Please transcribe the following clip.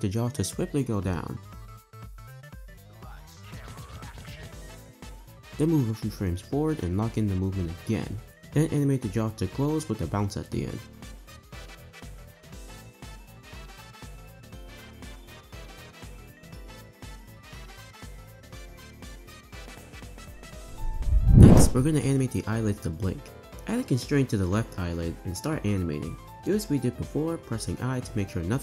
the jaw to swiftly go down. Then move a few frames forward and lock in the movement again. Then animate the jaw to close with a bounce at the end. Next, we're going to animate the eyelids to blink. Add a constraint to the left eyelid and start animating. Do as we did before, pressing I to make sure nothing